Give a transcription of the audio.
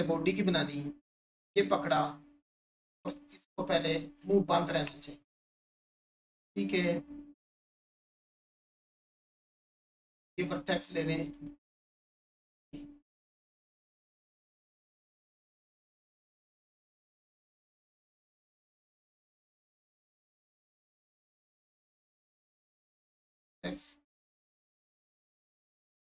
Body की बनानी है, ये पकड़ा और इसको पहले मुंह बंद रहना चाहिए, ठीक है। ये वर्टेक्स ले लें,